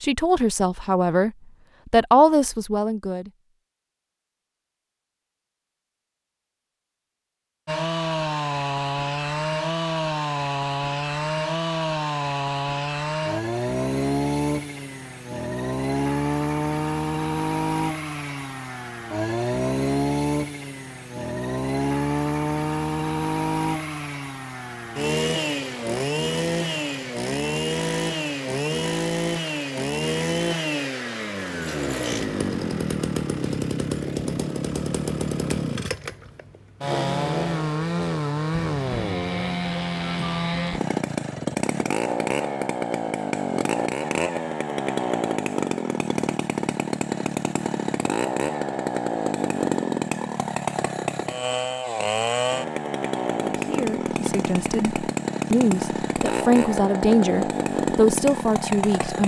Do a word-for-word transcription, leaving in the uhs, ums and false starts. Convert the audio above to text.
She told herself, however, that all this was well and good. Suggested news that Frank was out of danger, though still far too weak to